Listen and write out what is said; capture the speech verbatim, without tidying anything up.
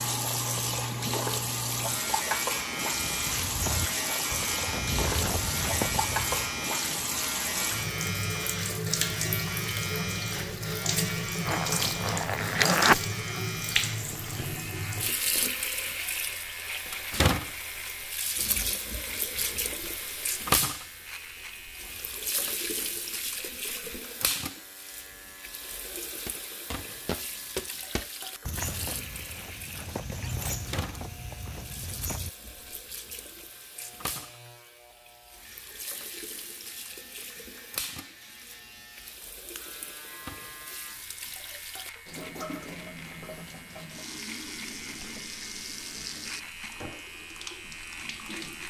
(no speech)